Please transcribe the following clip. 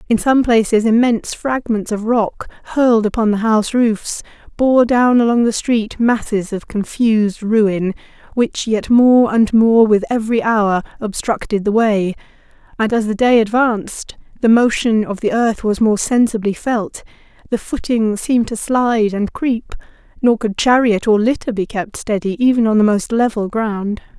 In some places immense fragments of rock, hurled upon the house roofs, bore down along the street masses of confused ruin, which yet more and more with every hour obstructed the way, and as the day advanced, the motion of the earth was more sensibly felt, the footing seemed to slide and creep, nor could chariot or litter be kept steady even on the most level ground.